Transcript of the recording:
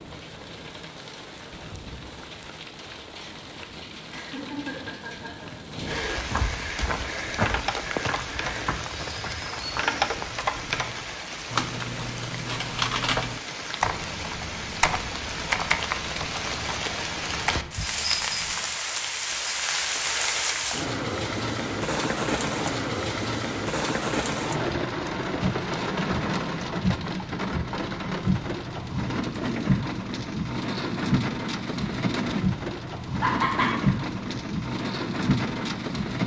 (no speech)